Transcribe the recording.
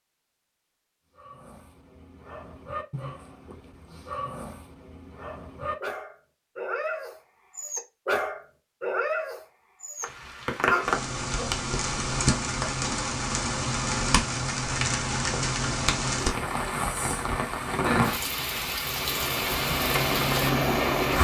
(no speech)